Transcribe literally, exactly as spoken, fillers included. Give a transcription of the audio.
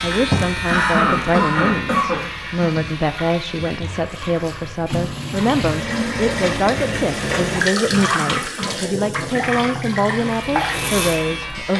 I wish sometimes that I could write a news, murmured Rebecca as she went to set the table for supper. Remember, it's as dark at six as it is at midnight. Would you like to take along some Baldwin apples? Hooray!